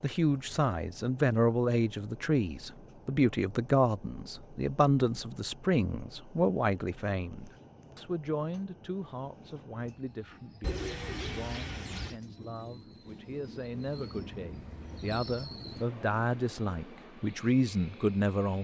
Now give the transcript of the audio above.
the huge size and venerable age of the trees, the beauty of the gardens, the abundance of the springs, were widely famed. Thus were joined two hearts of widely different beauty, one of intense love, which hearsay never could shake, the other of dire dislike, which reason could never alter.